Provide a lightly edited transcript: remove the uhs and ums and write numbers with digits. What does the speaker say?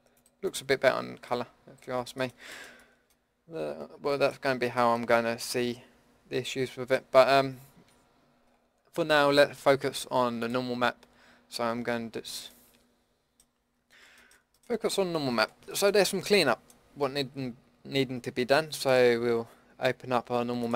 Looks a bit better on colour, if you ask me. Well, that's going to be how I'm going to see the issues with it. But for now, let's focus on the normal map. So I'm going to focus on normal map. So there's some cleanup what needing to be done. So we'll open up our normal map.